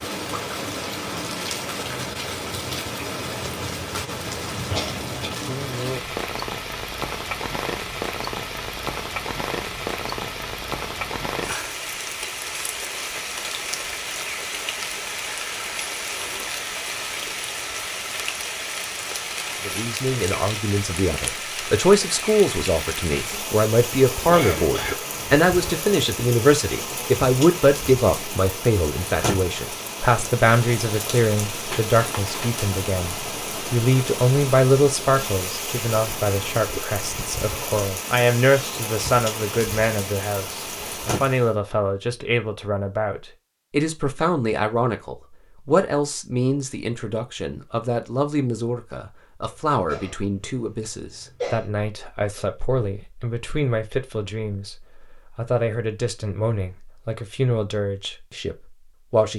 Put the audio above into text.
Reasoning and arguments of the other. A choice of schools was offered to me, where I might be a parlor boarder, and I was to finish at the university, if I would but give up my fatal infatuation. Past the boundaries of the clearing, the darkness deepened again, relieved only by little sparkles given off by the sharp crests of coral. I am nurse to the son of the good man of the house, a funny little fellow just able to run about. It is profoundly ironical. What else means the introduction of that lovely mazurka, a flower between two abysses? That night I slept poorly, and between my fitful dreams I thought I heard a distant moaning, like a funeral dirge. While she